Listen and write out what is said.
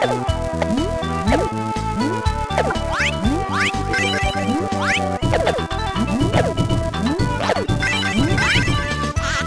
(no speech)